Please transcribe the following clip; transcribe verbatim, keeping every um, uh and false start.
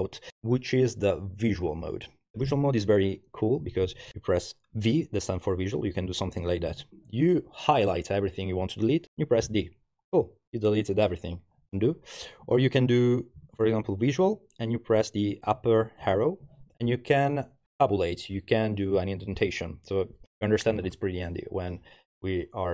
which is the visual mode. Visual mode is very cool because you press V, that stands for visual. You can do something like that. You highlight everything you want to delete, you press D. Oh, you deleted everything. Undo. Or you can do, for example, visual, and you press the upper arrow, and you can tabulate. You can do an indentation. So you understand that it's pretty handy when we are